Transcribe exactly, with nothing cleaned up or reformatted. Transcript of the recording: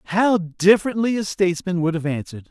How differently a statesman would have answered.